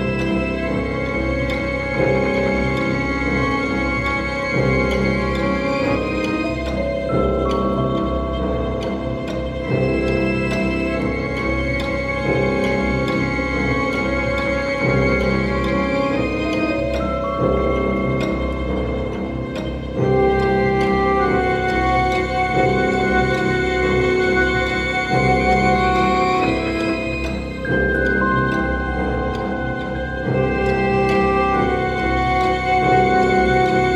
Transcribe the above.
(no speech)